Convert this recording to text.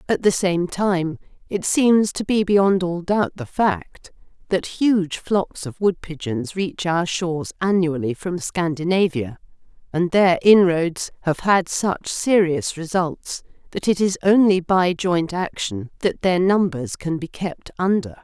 At the same time, it seems to be beyond all doubt the fact that huge flocks of wood pigeons reach our shores annually from Scandinavia, and their inroads have had such serious results that it is only by joint action that their numbers can be kept under.